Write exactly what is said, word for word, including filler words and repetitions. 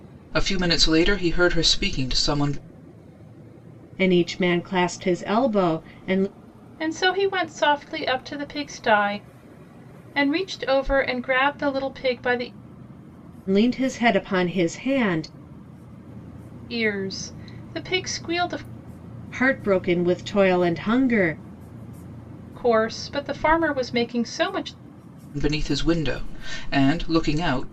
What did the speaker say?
A few minutes later he heard her speaking to someone. And each man clasped his elbow, and And so he went softly up to the pigsty, and reached over and grabbed the little pig by the leaned his head upon his hand. Ears. The pig squealed of heartbroken with toil and hunger. Course, but the farmer was making so much beneath his window, and, looking out,